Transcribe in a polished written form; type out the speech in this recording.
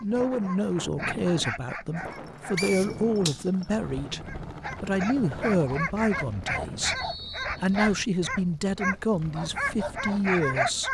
No one knows or cares about them, for they are all of them buried. But I knew her in bygone days, and now she has been dead and gone these 50 years.